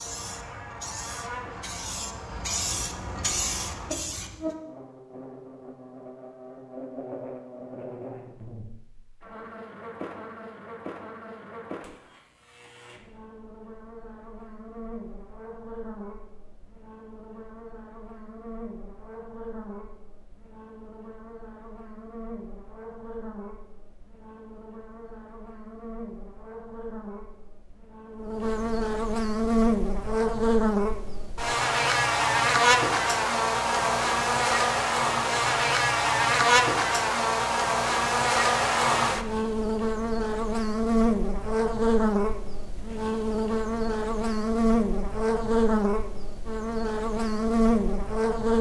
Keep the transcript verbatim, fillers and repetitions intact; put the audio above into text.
(no speech)